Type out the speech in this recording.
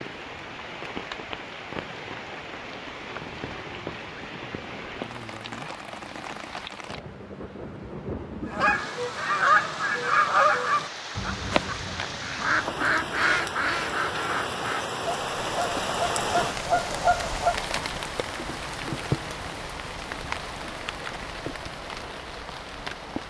(no speech)